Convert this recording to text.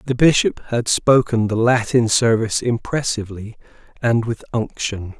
The bishop had spoken the Latin service impressively and with unction.